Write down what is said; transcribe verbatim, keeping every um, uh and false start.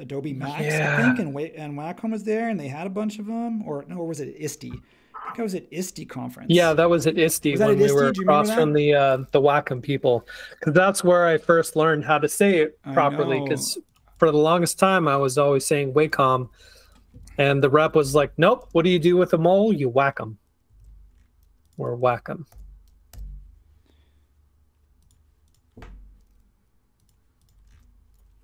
Adobe Max, yeah. I think, and and Wacom was there, and they had a bunch of them. Or no, or was it I S T E? I think I was at I S T E conference. Yeah, that was at I S T E when we were across from the uh, the Wacom people, because that's where I first learned how to say it properly. Because for the longest time, I was always saying Wacom, and the rep was like, "Nope, what do you do with a mole? You whack them, or whack them."